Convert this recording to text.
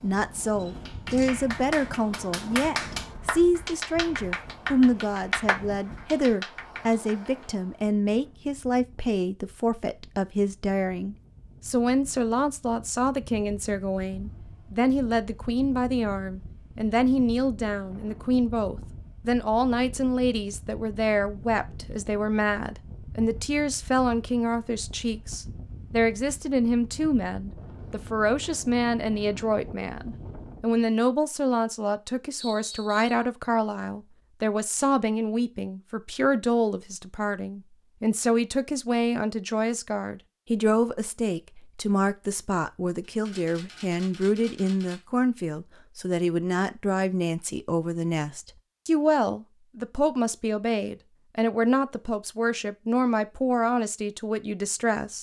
Not so. There is a better counsel yet. Seize the stranger whom the gods have led hither as a victim, and make his life pay the forfeit of his daring. So when Sir Launcelot saw the king and Sir Gawain, then he led the queen by the arm, and then he kneeled down, and the queen both. Then all knights and ladies that were there wept as they were mad, and the tears fell on King Arthur's cheeks. There existed in him 2 men, the ferocious man and the adroit man. And when the noble Sir Launcelot took his horse to ride out of Carlisle, there was sobbing and weeping for pure dole of his departing. And so he took his way unto Joyous Gard. He drove a stake to mark the spot where the killdeer hen brooded in the cornfield, so that he would not drive Nancy over the nest. "You well, the Pope must be obeyed, and it were not the Pope's worship, nor my poor honesty to wit you distress.